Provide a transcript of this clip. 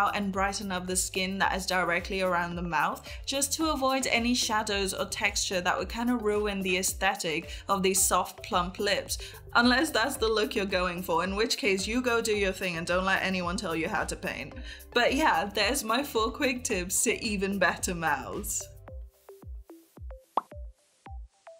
and brighten up the skin that is directly around the mouth, just to avoid any shadows or texture that would kind of ruin the aesthetic of these soft plump lips. Unless that's the look you're going for, in which case you go do your thing and don't let anyone tell you how to paint. But yeah, there's my 4 quick tips to even better mouths.